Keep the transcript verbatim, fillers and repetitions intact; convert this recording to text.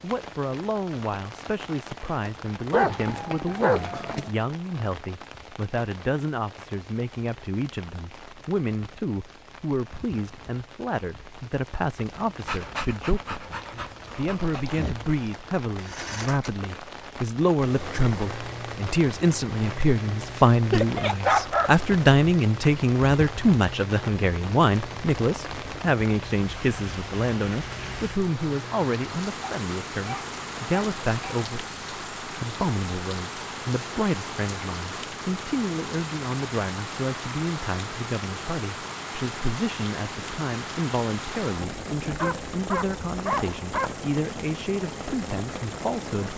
wet for a long while, specially surprised and delighted him with a woman, young and healthy, without a dozen officers making up to each of them, women, too, who were pleased and flattered that a passing officer should joke with them. The emperor began to breathe heavily and rapidly. His lower lip trembled, and tears instantly appeared in his fine blue eyes. After dining and taking rather too much of the Hungarian wine, Nicholas, having exchanged kisses with the landowner, with whom he was already on the friendliest terms, galloped back over abominable roads in the brightest frame of mind, continually urging on the driver so as to be in time for the governor's party, which his position at the time involuntarily introduced into their conversation, either a shade of pretence and falsehood